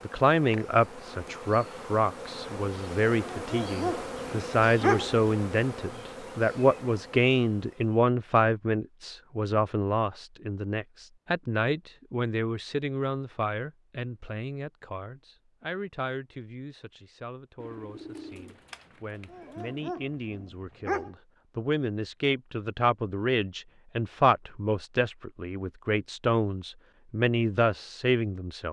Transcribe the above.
The climbing up such rough rocks was very fatiguing. The sides were so indented that what was gained in 5 minutes was often lost in the next. At night, when they were sitting around the fire and playing at cards, I retired to view such a Salvatore Rosa scene. When many Indians were killed, the women escaped to the top of the ridge and fought most desperately with great stones, many thus saving themselves.